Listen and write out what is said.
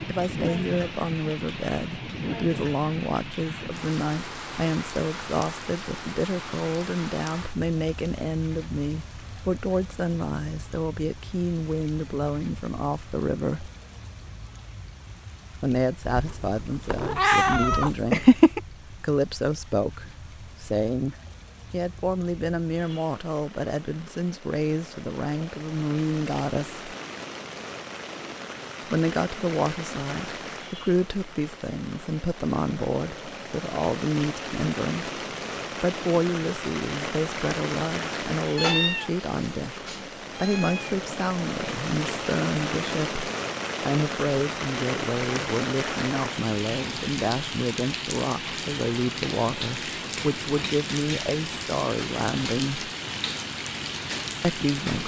If I stay here upon the riverbed through the long watches of the night, I am so exhausted that the bitter cold and damp may make an end of me, for toward sunrise there will be a keen wind blowing from off the river." When they had satisfied themselves with meat and drink, Calypso spoke, saying he had formerly been a mere mortal, but had been since raised to the rank of a marine goddess. When they got to the waterside, the crew took these things and put them on board, with all the meat and drink. But for Ulysses they spread a rug and a linen sheet on deck, that he might sleep soundly in the stern of the ship. I am afraid some great wave would lift me off my legs and dash me against the rocks as I leave the water, which would give me a sorry landing. At evening